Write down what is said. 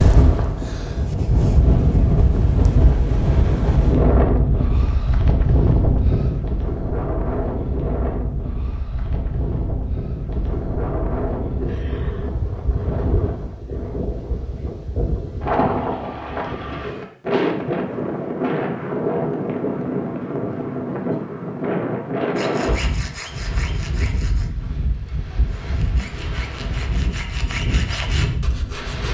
(no speech)